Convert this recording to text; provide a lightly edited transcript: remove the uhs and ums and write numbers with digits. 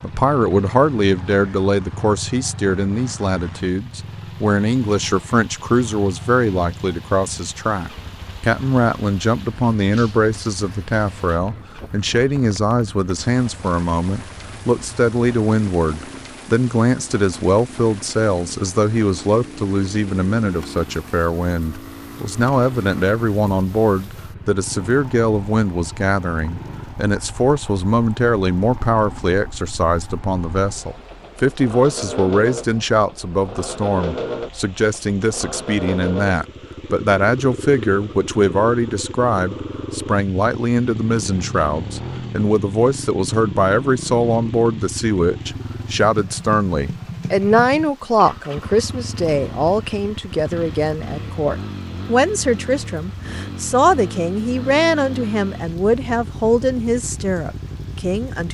A pirate would hardly have dared to lay the course he steered in these latitudes, where an English or French cruiser was very likely to cross his track. Captain Rattlin jumped upon the inner braces of the taffrail, and shading his eyes with his hands for a moment, looked steadily to windward, then glanced at his well-filled sails as though he was loath to lose even a minute of such a fair wind. It was now evident to everyone on board that a severe gale of wind was gathering, and its force was momentarily more powerfully exercised upon the vessel. 50 voices were raised in shouts above the storm, suggesting this expedient and that, but that agile figure, which we have already described, sprang lightly into the mizzen shrouds, and with a voice that was heard by every soul on board the Sea Witch, shouted sternly, "At 9 o'clock on Christmas Day all came together again at court. When Sir Tristram saw the king, he ran unto him and would have holden his stirrup. King unto